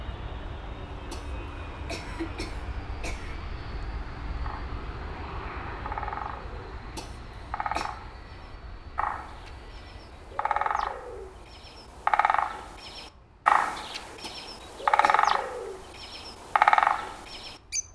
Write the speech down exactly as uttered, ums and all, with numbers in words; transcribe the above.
(no speech)